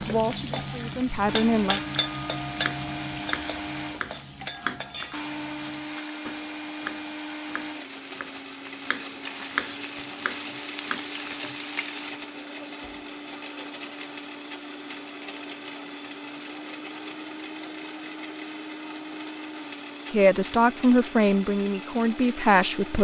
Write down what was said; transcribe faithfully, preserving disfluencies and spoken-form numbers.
Wall should be pleased and pattern in left. Kaya to stalk from her frame, bringing me corned beef hash with